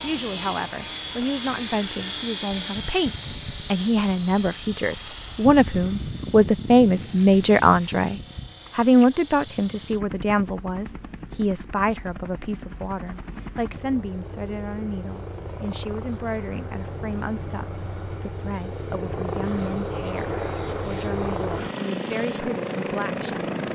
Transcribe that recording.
Usually, however, when he was not inventing, he was learning how to paint, and he had a number of teachers, one of whom was the famous Major André. Having looked about him to see where the damsel was, he espied her above a piece of water, like sunbeams threaded on a needle, and she was embroidering at a frame unstuffed the threads of which were young men's hair, which German wore, and was very pretty in a black shining